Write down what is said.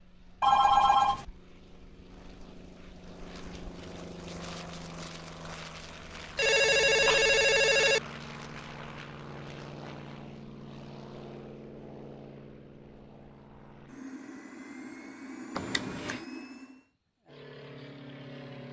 (no speech)